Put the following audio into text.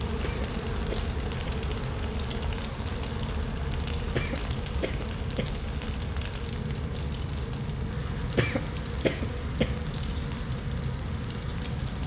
(no speech)